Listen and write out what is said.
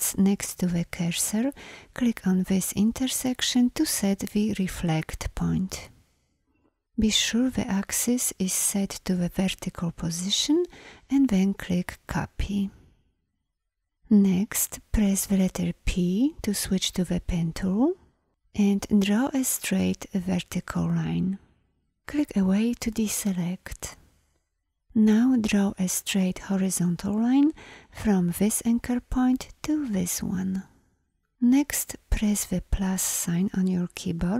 objects next to the cursor, click on this intersection to set the reflect point. Be sure the axis is set to the vertical position and then click Copy. Next, press the letter P to switch to the pen tool and draw a straight vertical line. Click Away to deselect. Now draw a straight horizontal line from this anchor point to this one. Next, press the plus sign on your keyboard